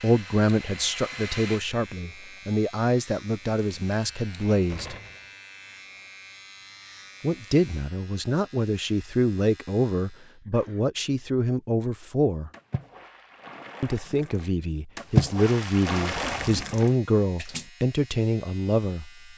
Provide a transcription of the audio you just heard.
Old Grammont had struck the table sharply, and the eyes that looked out of his mask had blazed. What did matter was not whether she threw Lake over, but what she threw him over for. To think of Evie, his little Evie, his own girl, entertaining a lover.